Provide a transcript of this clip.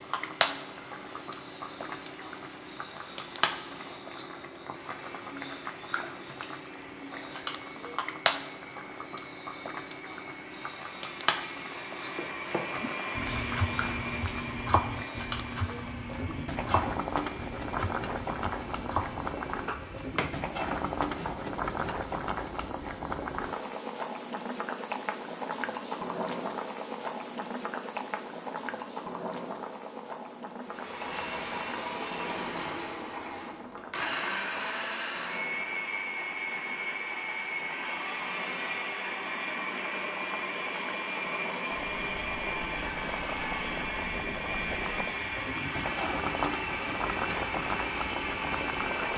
(no speech)